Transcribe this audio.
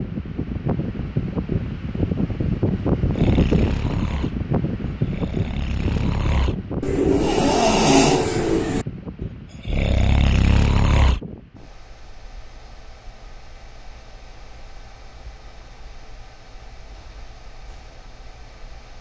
(no speech)